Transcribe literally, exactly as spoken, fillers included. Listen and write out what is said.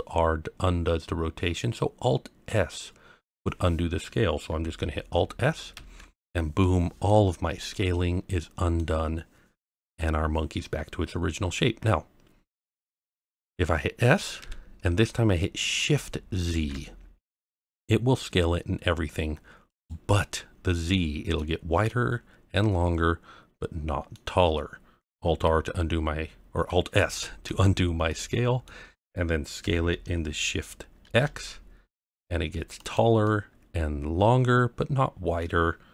Alt-R undoes the rotation, so Alt-S would undo the scale. So I'm just going to hit Alt-S, and boom, all of my scaling is undone, and our monkey's back to its original shape. Now, if I hit S, and this time I hit Shift-Z, it will scale it and everything, but the Z, it'll get wider and longer, but not taller. Alt-R to undo my, or Alt-S to undo my scale, and then scale it into Shift-X, and it gets taller and longer, but not wider.